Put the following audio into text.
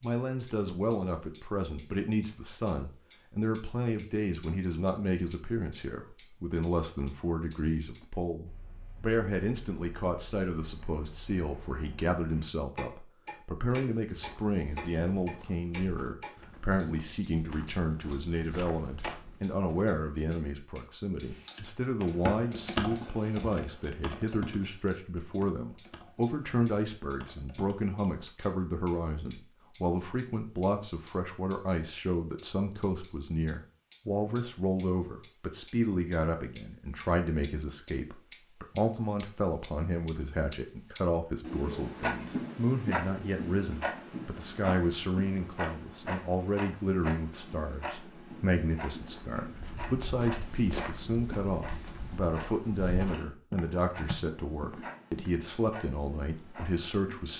My lens does well enough at present, but it needs the sun, and there are plenty of days when he does not make his appearance here, within less than 4 degrees of the pole. Bear had instantly caught sight of the supposed seal, for he gathered himself up, preparing to make a spring as the animal came nearer, apparently seeking to return to his native element, and unaware of the enemy's proximity. Instead of the wide, smooth plain of ice that had hitherto stretched before them, overturned icebergs and broken hummocks covered the horizon, while the frequent blocks of freshwater ice showed that some coast was near. Walrus rolled over, but speedily got up again and tried to make his escape. But Altamont fell upon him with his hatchet and cut off his dorsal fins. The moon had not yet risen, but the sky was serene and cloudless, and already glittering with stars. Magnificent stars. A good-sized piece was soon cut off, about 1 foot in diameter, and the doctor set to work. He had slept in all night, but his search was